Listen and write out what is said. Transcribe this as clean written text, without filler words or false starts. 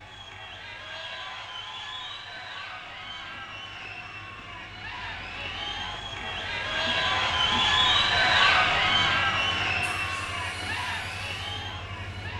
(no speech)